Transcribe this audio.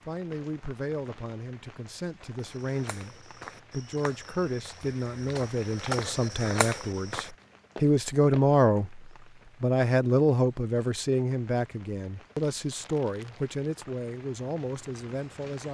Finally, we prevailed upon him to consent to this arrangement, but George Curtis did not know of it until some time afterwards. He was to go tomorrow, but I had little hope of ever seeing him back again. He told us his story, which in its way was almost as eventful as